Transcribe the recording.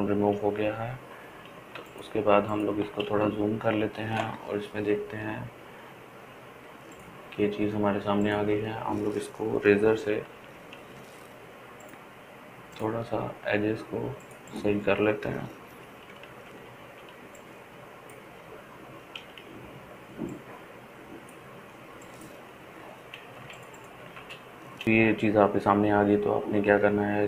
Remove हो गया है। तो उसके बाद हम लोग इसको थोड़ा जूम कर लेते हैं और इसमें देखते हैं कि ये चीज़ हमारे सामने आ गई है। हम लोग इसको रेज़र से थोड़ा सा एजेस को सही कर लेते हैं। ये चीज़ आपके सामने आ गई तो आपने क्या करना है,